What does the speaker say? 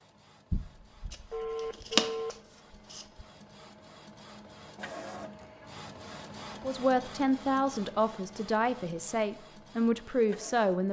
Was worth 10,000 offers to die for his sake, and would prove so when the